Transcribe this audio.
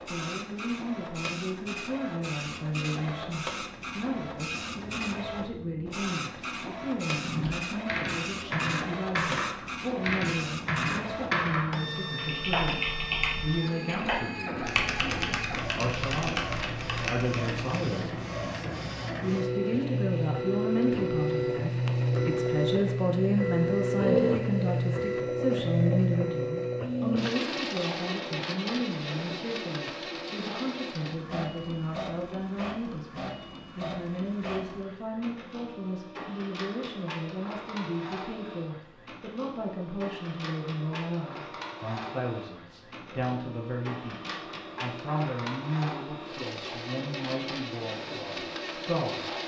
On the part of those who observe the light by the revolution. In other words, he doesn't miss what it really aimed at. The theory emphasized the importance of change and development, or in other words, the destruction of the reciprocal privilege. Will you make out to me, or shall I? Why don't you follow me? You must begin to build up the ornamental part of life, its pleasures, bodily and mental, scientific and artistic, social and individual, on the basis of work undertaken willingly and cheerfully, with the conscious hope of benefiting ourselves and our neighbours by it. In feminine graceful refinement, thoughtfulness, and the liberation of labour must indeed be paid for, but not by compulsion to labour long hours. From thousands, down to the very deep, and from their innumerable sources one mighty broad cry, God!